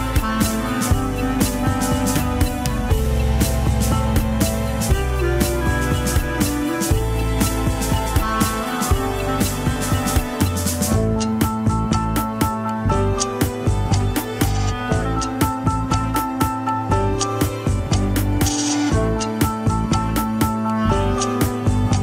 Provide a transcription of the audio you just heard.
(no speech)